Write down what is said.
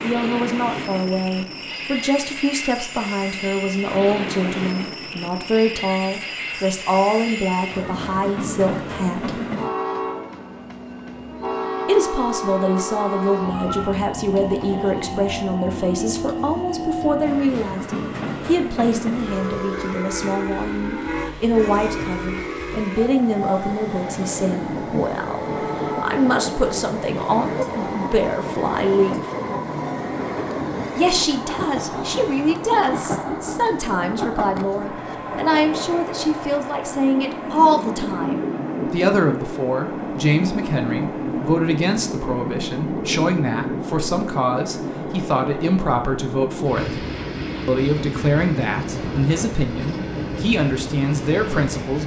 Fiona was not far away, for just a few steps behind her was an old gentleman, not very tall, dressed all in black with a high silk hat. It is possible that he saw the little nudge, or perhaps he read the eager expression on their faces, for almost before they realized it, he had placed in the hand of each of them a small volume, in a white cover, and bidding them open their books, he said, "Well, I must put something on the bear-fly leaf." "Yes, she does. She really does. Sometimes," replied Laura, "and I am sure that she feels like saying it all the time." The other of the four, James McHenry, voted against the prohibition, showing that, for some cause, he thought it improper to vote for it, of declaring that, in his opinion, he understands their principles